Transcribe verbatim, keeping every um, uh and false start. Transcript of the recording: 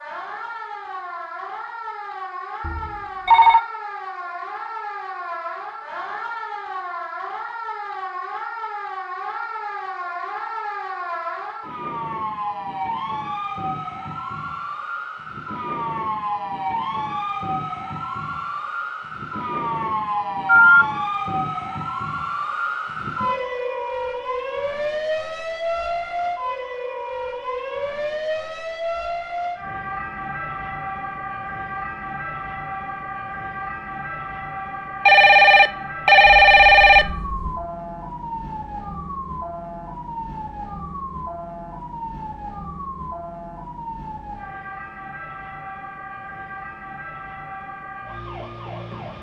(no speech)